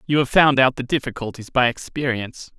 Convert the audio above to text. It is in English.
You have found out the difficulties by experience.